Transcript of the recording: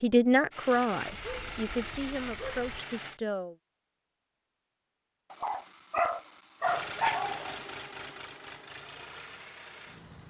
He did not cry. You could see him approach the stove.